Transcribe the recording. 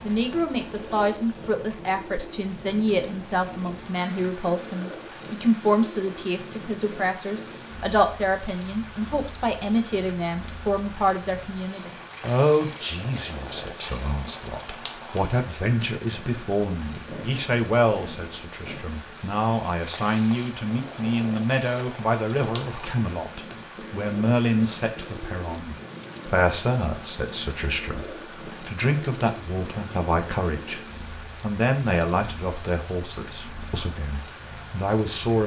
The Negro makes 1,000 fruitless efforts to insinuate himself amongst men who repulse him. He conforms to the taste of his oppressors, adopts their opinions, and hopes by imitating them to form a part of their community. "Oh, Jesu," said Sir Launcelot, "what adventure is befallen me?" "Ye say well," said Sir Tristram. "Now I assign you to meet me in the meadow by the river of Camelot, where Merlin set the Peron." "Fair sir," said Sir Tristram, "to drink of that water have I courage." And then they alighted off their horses again, and I was sore